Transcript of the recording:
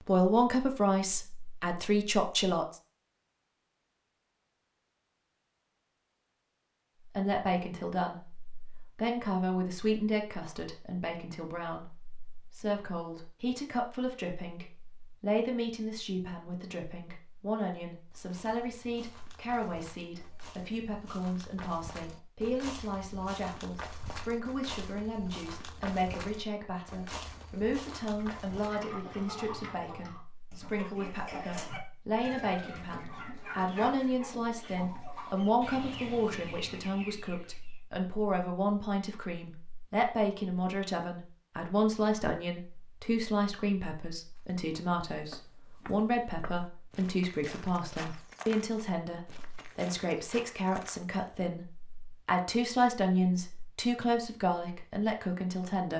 Boil 1 cup of rice, add 3 chopped shallots and let bake until done. Then cover with a sweetened egg custard and bake until brown. Serve cold. Heat a cupful of dripping. Lay the meat in the stew pan with the dripping, 1 onion, some celery seed, caraway seed, a few peppercorns and parsley. Peel and slice large apples, sprinkle with sugar and lemon juice and make a rich egg batter. Remove the tongue and lard it with thin strips of bacon. Sprinkle with paprika. Lay in a baking pan. Add 1 onion sliced thin and 1 cup of the water in which the tongue was cooked and pour over 1 pint of cream. Let bake in a moderate oven. Add 1 sliced onion, 2 sliced green peppers and 2 tomatoes, 1 red pepper and 2 sprigs of parsley. Be until tender. Then scrape 6 carrots and cut thin. Add 2 sliced onions, 2 cloves of garlic and let cook until tender.